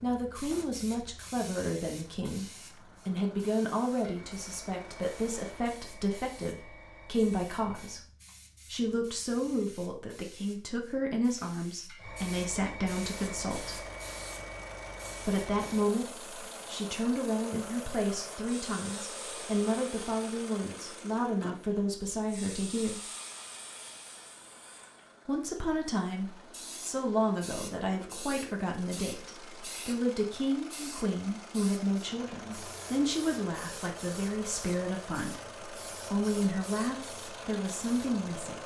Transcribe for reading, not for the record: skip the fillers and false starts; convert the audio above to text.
Now the queen was much cleverer than the king, and had begun already to suspect that this defective came by cause. She looked so rueful that the king took her in his arms, and they sat down to consult. But at that moment she turned around in her place 3 times, and muttered the following words, loud enough for those beside her to hear. Once upon a time, so long ago that I have quite forgotten the date, there lived a king and queen who had no children. Then she would laugh like the very spirit of fun. Only in her laugh there was something missing.